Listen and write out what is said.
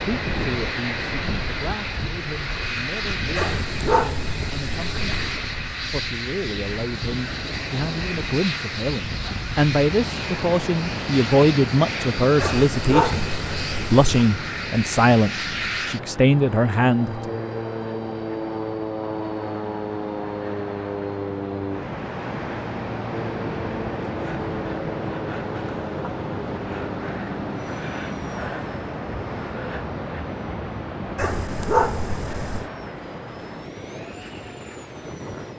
Who could say if these cities at last made him never more happy unaccompanied? For she rarely allowed him to have even a glimpse of Helen, and by this precaution he avoided much of her solicitation. Blushing and silent, she extended her hand.